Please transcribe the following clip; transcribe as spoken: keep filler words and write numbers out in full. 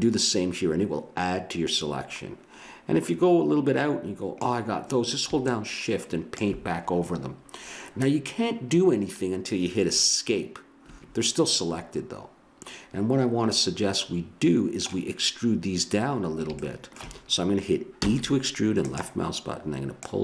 Do the same here, and it will add to your selection. And if you go a little bit out and you go, oh, I got those, just hold down Shift and paint back over them. Now you can't do anything until you hit Escape. They're still selected though. And what I want to suggest we do is we extrude these down a little bit. So I'm going to hit E to extrude and left mouse button. I'm going to pull